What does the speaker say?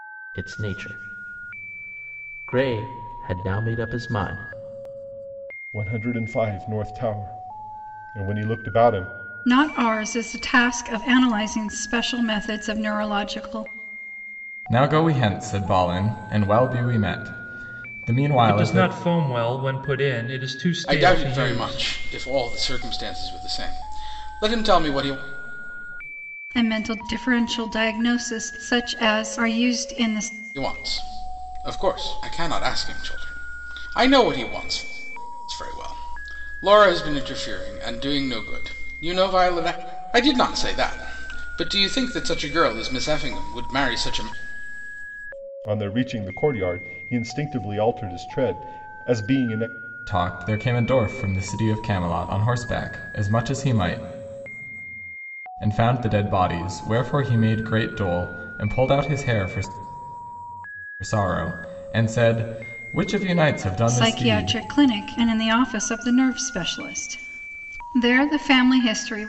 its nature. Gray had now made up his mind. 105 North Tower. And when he looked about him, not ours is the task of analyzing special methods of neurological. Now go we hence, said Balin, and well be we met. The meanwhile, it does not foam well when put in. It is too stale. I doubt it very much, if all the circumstances were the same. Let him tell me what he... A mental differential diagnosis, such as are used in the... He wants. Of course, I cannot ask him, children. I know what he wants. It's very well. Laura has been interfering and doing no good. You know Violet? I did not say that. But do you think that such a girl as Miss Effingham would marry such a... On their reaching the courtyard, he instinctively altered his tread, as being in... Talked, there came a dwarf from the city of Camelot on horseback, as much as he might, and found the dead bodies, wherefore he made great dole, and pulled out his hair for sorrow, and said, which of you knights have done this deed? Psychiatric clinic, and in the office of the nerve specialist. There the family history